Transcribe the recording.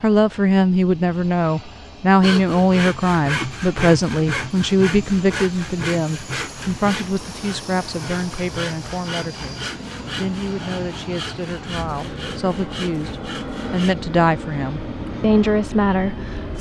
Her love for him he would never know. Now he knew only her crime, but presently, when she would be convicted and condemned, confronted with the few scraps of burned paper and a torn letter case, then he would know that she had stood her trial, self-accused, and meant to die for him. Dangerous matter.